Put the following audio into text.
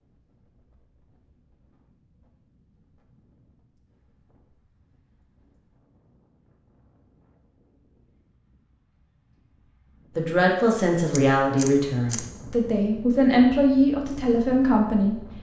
The dreadful sense of reality returned. The day with an employee of the telephone company